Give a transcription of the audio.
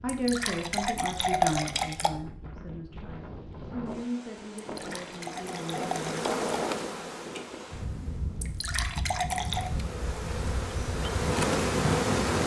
I dare say something ought to be done at some time, said Mr. Bell. Jimmy said he would prepare some